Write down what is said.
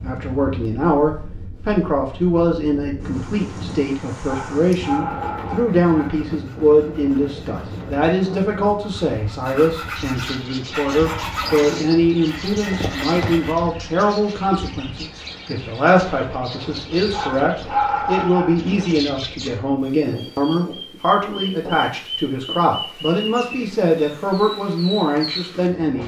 After working an hour, Pencroft, who was in a complete state of perspiration, threw down the pieces of wood in disgust. "That is difficult to say, Cyrus," answered the reporter, "for any imprudence might involve terrible consequences. If the last hypothesis is correct, it will be easy enough to get home again." The farmer heartily attached to his crop, but it must be said that Herbert was more anxious than any